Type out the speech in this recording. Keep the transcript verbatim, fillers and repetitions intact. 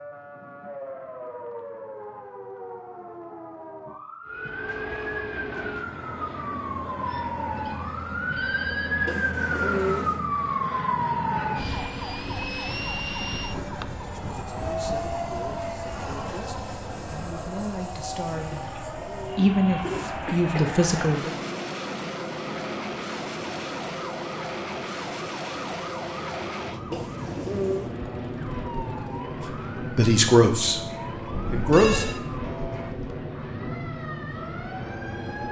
I'd more like to starve, even if you've the physical. But he's gross. Gross